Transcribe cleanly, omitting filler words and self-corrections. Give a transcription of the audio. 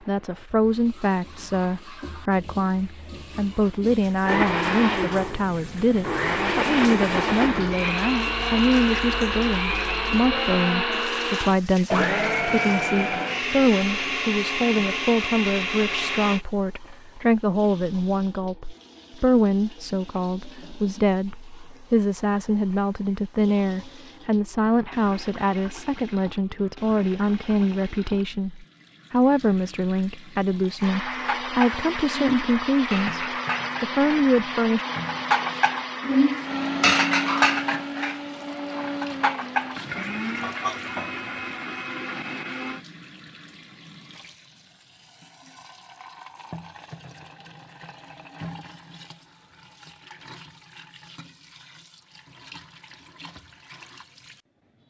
"That's a frozen fact, sir," cried Clyne, "and both Liddy and I want to lynch the reptile as did it. But we neither of us know who laid him out. I mean this Mr. Berwin, Mark Berwin," replied Denton, taking a seat. Berwin, who was holding a full tumbler of rich, strong port, drank the whole of it in one gulp. Berwin, so called, was dead. His assassin had melted into thin air, and the Silent House had added a second legend to its already uncanny reputation. "However, Mr. Link," added Lucian, "I have come to certain conclusions. The firm you had furnished..."